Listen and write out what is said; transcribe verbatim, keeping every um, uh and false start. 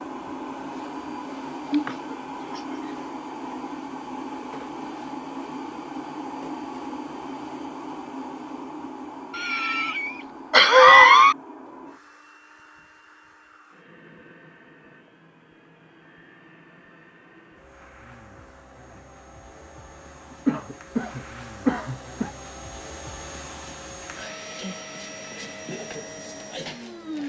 (no speech)